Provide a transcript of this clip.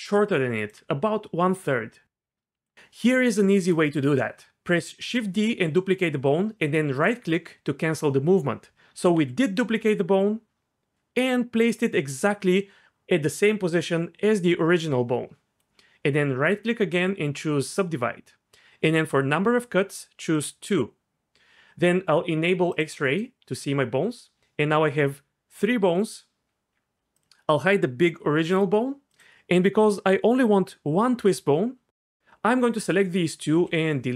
shorter than it, about 1/3. Here is an easy way to do that. Press Shift-D and duplicate the bone, and then right-click to cancel the movement. So we did duplicate the bone and placed it exactly at the same position as the original bone. And then right-click again and choose Subdivide. And then for number of cuts, choose 2. Then I'll enable X-ray to see my bones. And now I have 3 bones. I'll hide the big original bone. And because I only want 1 twist bone, I'm going to select these 2 and delete